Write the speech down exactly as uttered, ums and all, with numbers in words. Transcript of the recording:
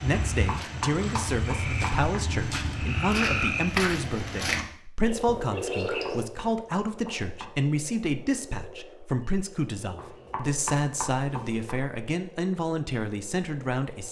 Next day, during the service at the palace church, in honor of the Emperor's birthday, Prince Volkonsky was called out of the church and received a dispatch from Prince Kutuzov. This sad side of the affair again involuntarily centered around a